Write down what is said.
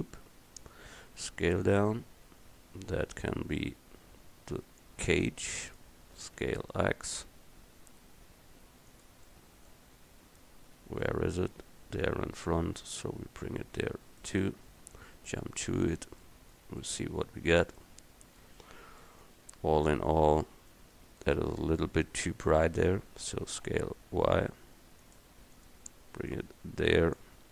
scale down, that can be the cage, scale X. Where is it? There in front, so we bring it there too. Jump to it, we'll see what we get. All in all, that is a little bit too bright there, so scale Y, bring it there,